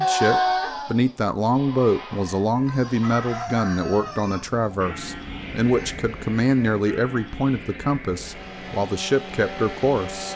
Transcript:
ship. Beneath that long boat was a long heavy metal gun that worked on a traverse, and which could command nearly every point of the compass while the ship kept her course.